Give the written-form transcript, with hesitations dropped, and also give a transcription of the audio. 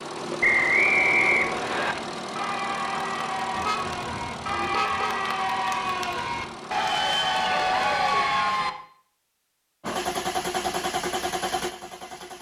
(no speech)